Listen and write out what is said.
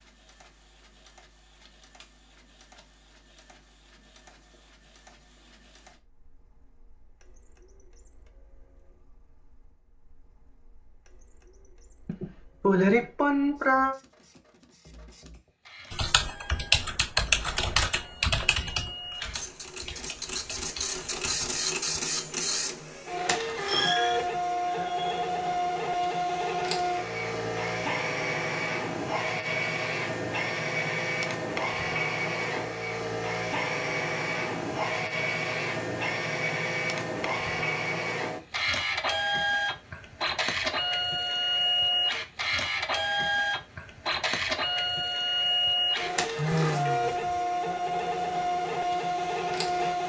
Pularipun pra